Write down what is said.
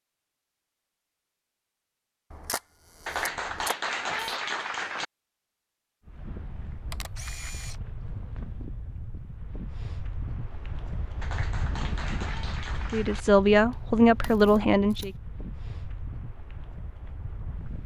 It is Sylvia, holding up her little hand and shaking.